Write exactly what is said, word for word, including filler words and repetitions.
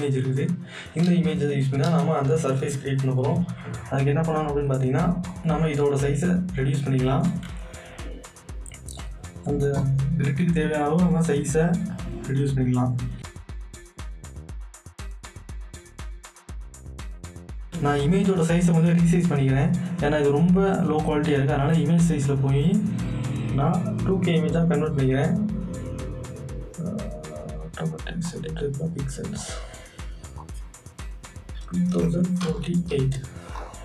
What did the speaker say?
Image இருக்குது. இந்த இமேஜை யூஸ் பண்ணி தான் நம்ம அந்த சர்ஃபேஸ் க்ரியேட் பண்ண போகிறோம். அதுக்கு என்ன பண்ணணும் அப்படின்னு பார்த்தீங்கன்னா, நம்ம இதோட சைஸை ரெடியூஸ் பண்ணிக்கலாம். அந்த கிரிட்டுக்கு தேவையான அளவு நம்ம சைஸை ரெடியூஸ் பண்ணிக்கலாம். நான் இமேஜோட சைஸை வந்து ரீசைஸ் பண்ணிக்கிறேன். ஏன்னா இது ரொம்ப லோ குவாலிட்டியாக இருக்குது. அதனால் இமேஜ் சைஸில் போய் நான் டூ கே இமேஜாக கன்வெர்ட் பண்ணிக்கிறேன். Pixels two thousand forty-eight